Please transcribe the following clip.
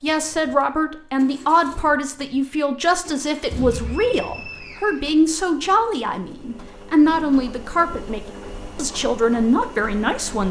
Yes, said Robert, and the odd part is that you feel just as if it was real. Her being so jolly, I mean. And not only the carpet making children, and not very nice ones,